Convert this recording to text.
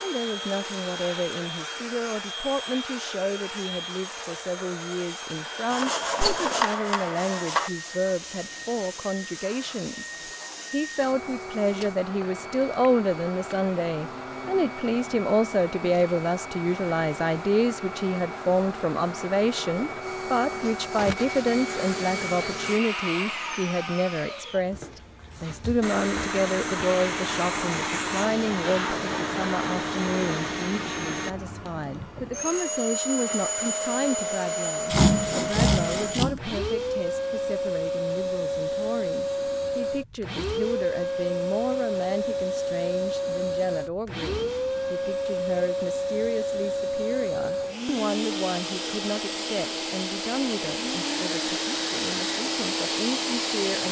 There was nothing whatever in his figure or deportment to show that he had lived for several years in France or could travel in a language whose verbs had 4 conjugations. He felt with pleasure that he was still older than the Sunday, and it pleased him also to be able thus to utilize ideas which he had formed from observation, but which by diffidence and lack of opportunity he had never expressed. They stood a moment together at the door of the shop in the declining warmth of the summer afternoon, mutually satisfied. But the conversation was not confined to Bradlaugh. Bradlaugh was not a perfect test for separating Liberals and Tories. He pictured this Hilda as being more romantic and strange than Janet Orgreave. He pictured her as mysteriously superior, and wondered why he could not accept and be done with her instead of persisting in the sequence of insincere and